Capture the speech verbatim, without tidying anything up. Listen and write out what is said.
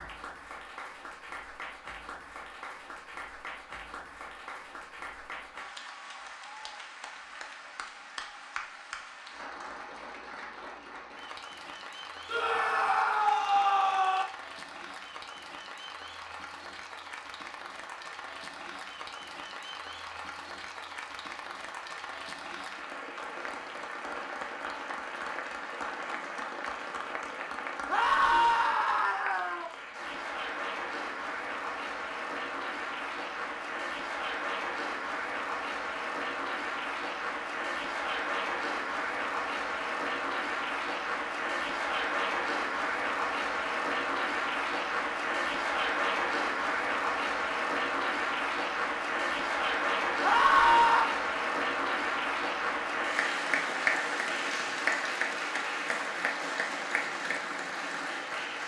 (no speech)